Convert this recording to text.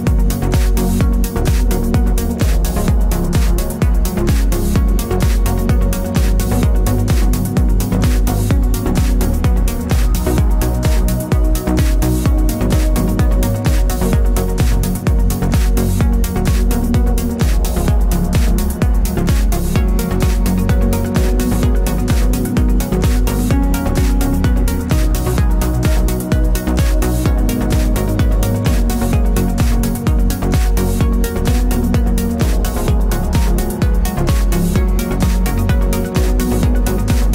(no speech)